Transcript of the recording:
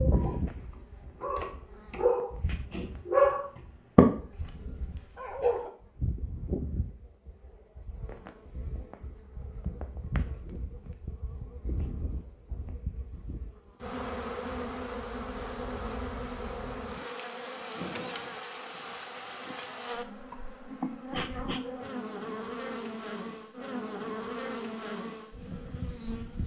(no speech)